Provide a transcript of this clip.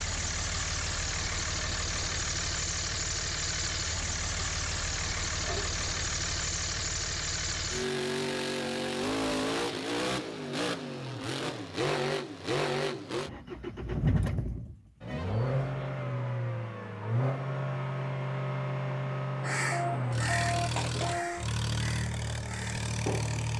(no speech)